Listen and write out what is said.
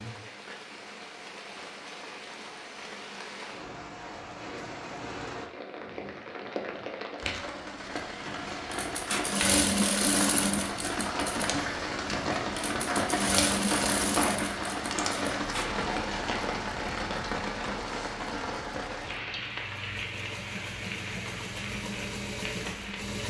(no speech)